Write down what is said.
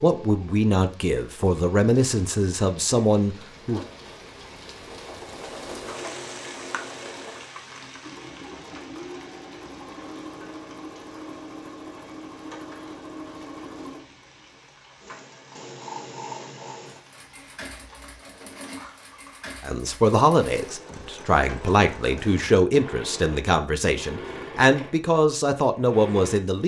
What would we not give for the reminiscences of someone who... for the holidays, trying politely to show interest in the conversation, and because I thought no one was in the least